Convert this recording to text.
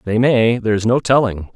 They may, there's no telling.